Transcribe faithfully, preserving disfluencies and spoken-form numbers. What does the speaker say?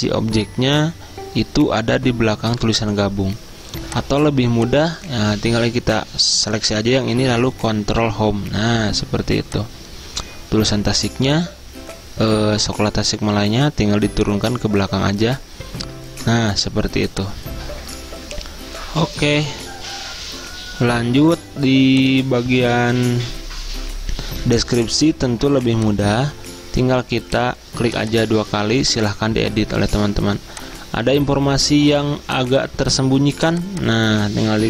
si objeknya itu ada di belakang tulisan gabung. Atau lebih mudah, nah, tinggal kita seleksi aja yang ini lalu kontrol home. Nah, seperti itu. Tulisan Tasiknya, eh, Sekolah Tasikmalaya tinggal diturunkan ke belakang aja. Nah, seperti itu. Oke, lanjut di bagian deskripsi tentu lebih mudah. Tinggal kita klik aja dua kali, silahkan diedit oleh teman-teman. Ada informasi yang agak tersembunyikan, nah tinggal